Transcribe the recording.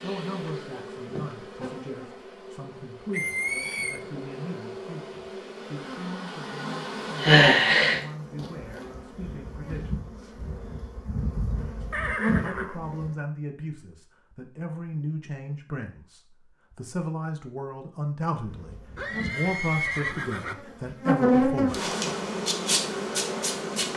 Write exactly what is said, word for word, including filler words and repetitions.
No number walk from none to suggest some conclusion that we may immediately beware of sweeping predictions. Look at the problems and the abuses that every new change brings. The civilized world undoubtedly is more prosperous today than ever before.